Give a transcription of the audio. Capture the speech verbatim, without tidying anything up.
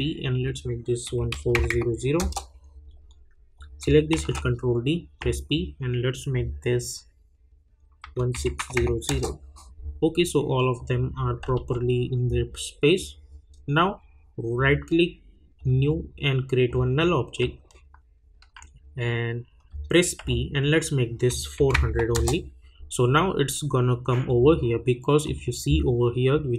and let's make this one four zero zero. Select this, hit Control D, press P, and let's make this one six zero zero. Okay, so all of them are properly in their space. Now right click, new, and create one null object and press P, and let's make this four hundred only. So now it's gonna come over here, because if you see over here we